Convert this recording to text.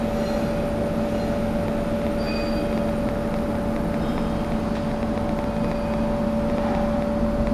(no speech)